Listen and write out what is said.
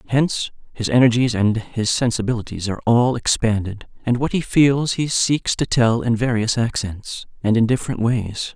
Hence, his energies and his sensibilities are all expanded, and what he feels he seeks to tell in various accents and in different ways.